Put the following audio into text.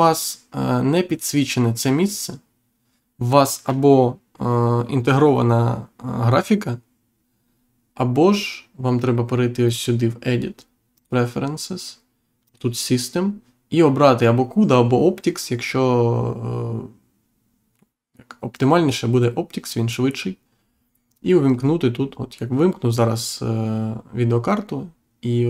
у вас не підсвічене це місце, у вас або інтегрована графіка, або ж вам треба перейти ось сюди в Edit, Preferences, тут System, і обрати або CUDA, або Optics, якщо оптимальніше буде Optics, він швидший. І увімкнути тут, от як вимкну зараз відеокарту, і